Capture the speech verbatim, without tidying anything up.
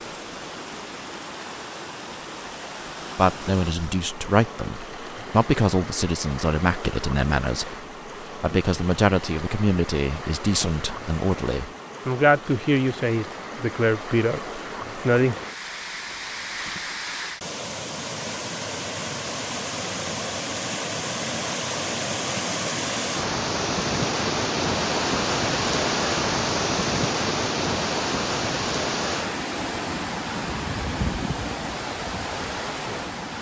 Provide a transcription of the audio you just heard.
But no one is induced to write them, not because all the citizens are immaculate in their manners, but because the majority of the community is decent and orderly. I'm glad to hear you say it, declared Peter, nodding.